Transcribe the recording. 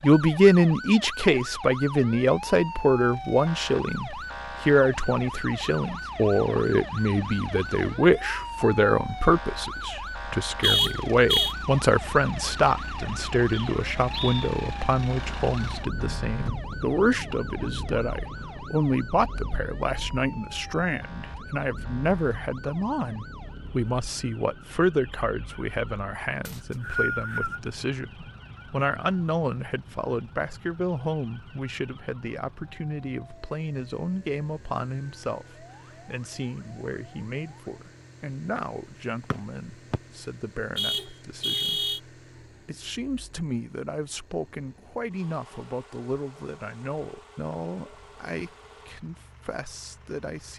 You'll begin in each case by giving the outside porter 1 shilling. Here are 23 shillings. Or it may be that they wish, for their own purposes, to scare me away. Once our friend stopped and stared into a shop window, upon which Holmes did the same. The worst of it is that I only bought the pair last night in the Strand, and I have never had them on. We must see what further cards we have in our hands and play them with decision. When our unknown had followed Baskerville home, we should have had the opportunity of playing his own game upon himself, and seeing where he made for. And now, gentlemen, said the baronet with decision, it seems to me that I have spoken quite enough about the little that I know. No, I confess that I see